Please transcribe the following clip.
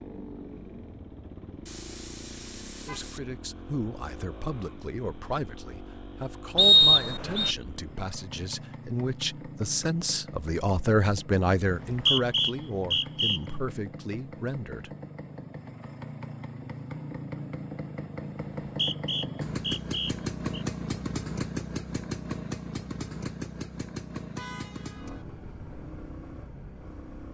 There's critics who, either publicly or privately, have called my attention to passages in which the sense of the author has been either incorrectly or imperfectly rendered.